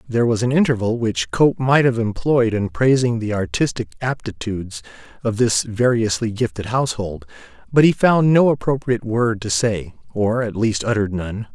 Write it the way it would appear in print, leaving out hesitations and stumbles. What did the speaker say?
There was an interval which Cope might have employed in praising the artistic aptitudes of this variously gifted household, but he found no appropriate word to say, or at least uttered none.